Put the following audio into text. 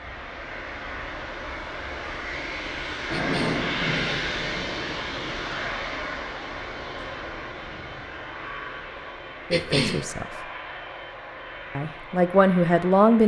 Face yourself. Like one who had long been